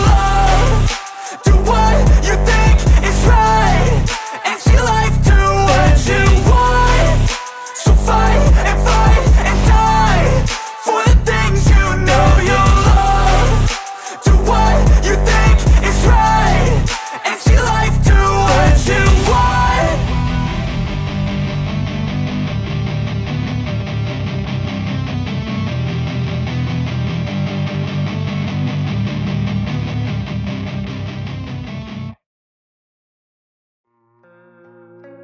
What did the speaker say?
love, do what you think is right, and see life do what you want. So fight and die for the things you know you love. Do what you think is right, and see life do what you want.